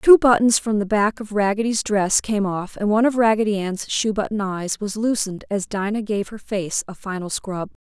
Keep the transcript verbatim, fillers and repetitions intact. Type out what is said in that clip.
Two buttons from the back of Raggedy's dress came off, and one of Raggedy Ann's shoe button eyes was loosened as Dinah gave her face a final scrub.